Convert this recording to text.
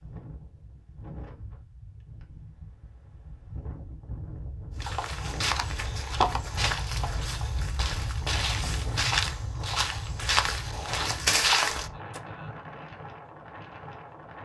(no speech)